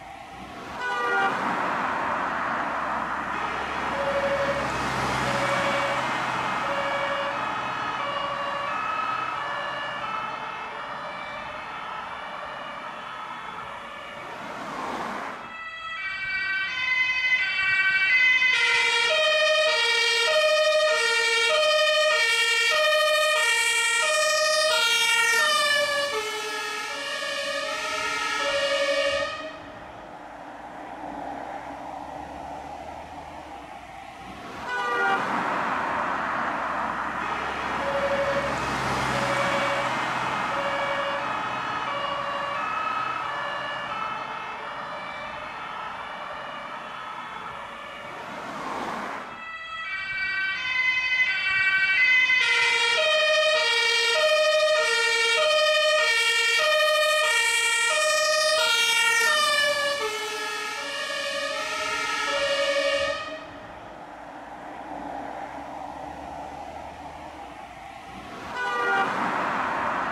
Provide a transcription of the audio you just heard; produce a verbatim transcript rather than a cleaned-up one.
(no speech)